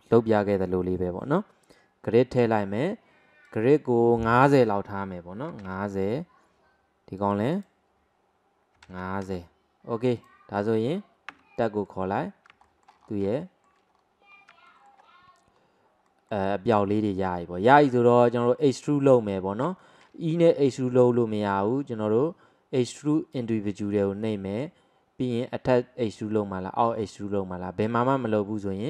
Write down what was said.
လုပ်ပြခဲ့တဲ့လိုလေးပဲပေါ့နော် grid ထည့်လိုက်မယ် grid ကို50လောက်ထားမယ်ပေါ့နော်50ဒီကောင်လဲ50 okay ဒါဆိုရင်တက်ကိုခေါ်လိုက်သူရဲ့အပြောက်လေးတွေရပြီပေါ့ရပြီဆိုတော့ကျွန်တော်တို့ extrude လုပ်မယ်ပေါ့နော် e နဲ့ extrude လုပ်လို့မရဘူးကျွန်တော်တို့ extrude individual တွေကိုနှိပ်မယ်ပြီးရင် attach extrude လုပ်မှာလားအောက် extrude လုပ်မှာလားဘယ်မှာမှမလုပ်ဘူးဆိုရင်